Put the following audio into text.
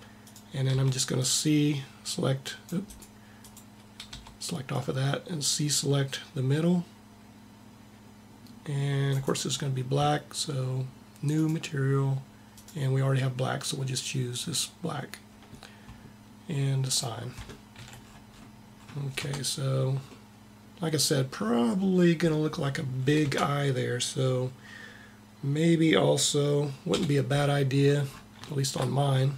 And then I'm just going to select off of that and select the middle. And of course it's going to be black, so new material, and we already have black, so we'll just choose this black and assign. Okay, so like I said, probably going to look like a big eye there, so maybe also wouldn't be a bad idea, at least on mine,